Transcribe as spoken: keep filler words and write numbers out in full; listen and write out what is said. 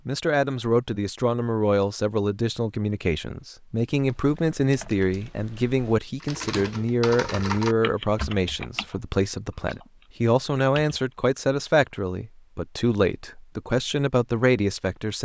Mister Adams wrote to the Astronomer Royal several additional communications, making improvements in his theory and giving what he considered nearer and nearer approximations for the place of the planet. He also now answered quite satisfactorily, but too late, the question about the radius vector